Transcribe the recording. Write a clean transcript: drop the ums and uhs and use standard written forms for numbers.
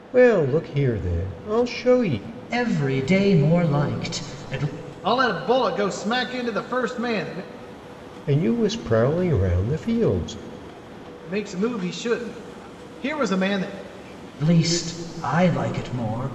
Well, look here then. I'll show ye. Every day more liked. I'll let a bullet go smack into the first man. And you was prowling around the fields. Makes a move he shouldn't. Here was a man that... At least, I like it more.